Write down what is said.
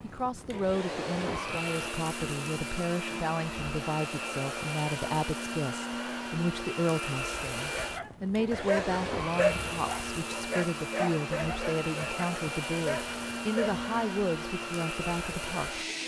He crossed the road at the end of the squire's property where the parish of Allington divides itself from that of Abbott's Guest, in which the Earl's house stands, and made his way back along the copse which skirted the field in which they had encountered the bull, into the high woods which were at the back of the park.